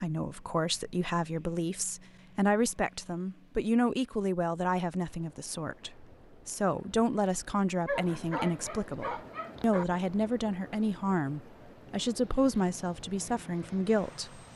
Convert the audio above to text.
I know, of course, that you have your beliefs, and I respect them, but you know equally well that I have nothing of the sort. So, don't let us conjure up anything inexplicable. Know that I had never done her any harm. I should suppose myself to be suffering from guilt.